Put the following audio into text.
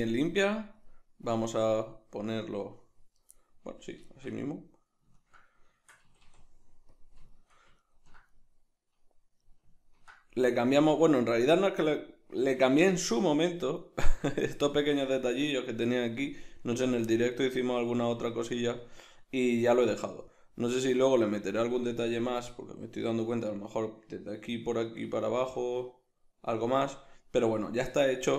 limpia. Vamos a ponerlo, bueno, sí, así mismo. Le cambiamos, bueno, en realidad no es que le cambié en su momento estos pequeños detallillos que tenía aquí. No sé, en el directo hicimos alguna otra cosilla y ya lo he dejado. No sé si luego le meteré algún detalle más, porque me estoy dando cuenta, a lo mejor desde aquí por aquí para abajo, algo más. Pero bueno, ya está hecho